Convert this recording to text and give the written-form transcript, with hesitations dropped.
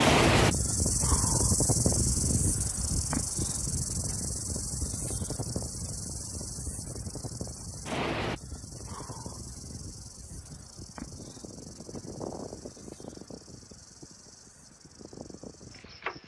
(no speech)